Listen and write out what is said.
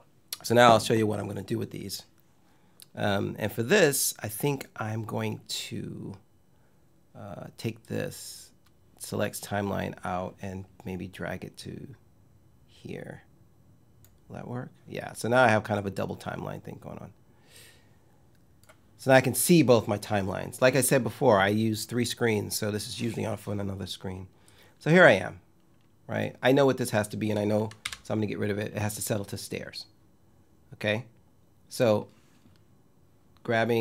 So now I'll show you what I'm going to do with these. And for this, I think I'm going to take this selects timeline out and maybe drag it to here. Will that work? Yeah, so now I have kind of a double timeline thing going on. So now I can see both my timelines. Like I said before, I use 3 screens, so this is usually off on another screen. So here I am, right? I know what this has to be, and I know, so I'm going to get rid of it. It has to settle to stairs. Okay? So grabbing